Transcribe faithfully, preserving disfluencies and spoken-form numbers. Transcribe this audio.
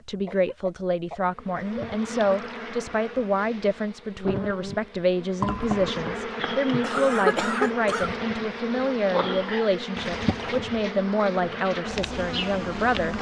to be grateful to Lady Throckmorton, and so, despite the wide difference between their respective ages and positions, their mutual liking had ripened into a familiarity of relationship which made them more like elder sister and younger brother